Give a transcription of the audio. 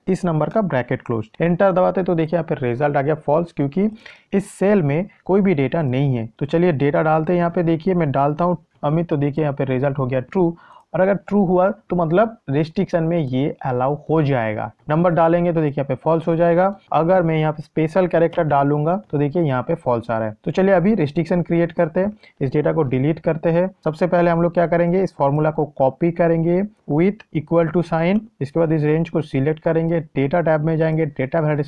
इस नंबर का bracket close. Enter दबाते तो देखिए यहाँ पे रिजल्ट आ गया फॉल्स, क्योंकि इस सेल में कोई भी डेटा नहीं है। तो चलिए डेटा डालते हैं। यहाँ पे देखिए मैं डालता हूँ अमित, तो देखिए यहाँ पे रिजल्ट हो गया ट्रू। और अगर ट्रू हुआ तो मतलब रिस्ट्रिक्शन में ये अलाउ हो जाएगा। नंबर डालेंगे तो देखिए यहाँ पे फॉल्स हो जाएगा। अगर मैं यहाँ पे स्पेशल कैरेक्टर डालूंगा तो देखिए यहाँ पे फॉल्स आ रहा है। तो चलिए अभी रिस्ट्रिक्शन क्रिएट करते हैं, इस डेटा को डिलीट करते हैं। सबसे पहले हम लोग क्या करेंगे, इस फॉर्मूला को कॉपी करेंगे विथ इक्वल टू साइन। इसके बाद इस रेंज को सिलेक्ट करेंगे, डेटा टैब में जाएंगे, डेटा